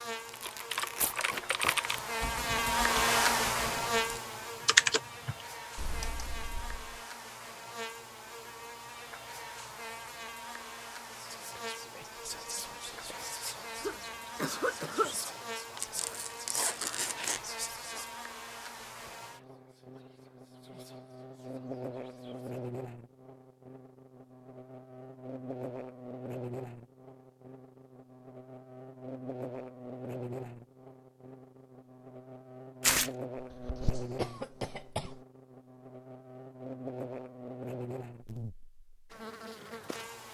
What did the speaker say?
(no speech)